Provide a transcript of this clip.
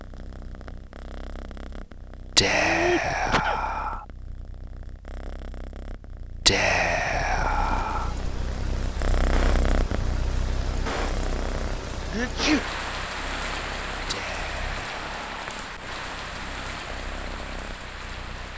(no speech)